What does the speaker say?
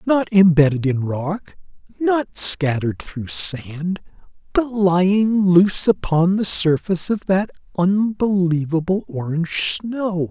not embedded in rock, not scattered through sand, but lying loose upon the surface of that unbelievable orange snow.